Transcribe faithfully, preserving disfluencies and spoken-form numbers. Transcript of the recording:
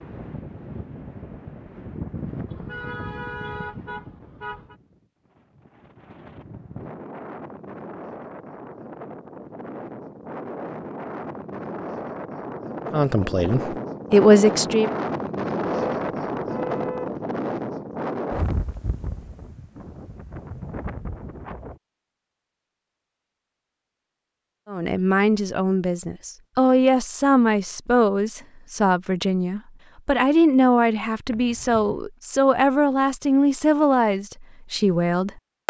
Contemplating. It was extreme. And mind his own business. Oh, yes, some, I suppose, sobbed Virginia. But I didn't know I'd have to be so, so everlastingly civilized, she wailed.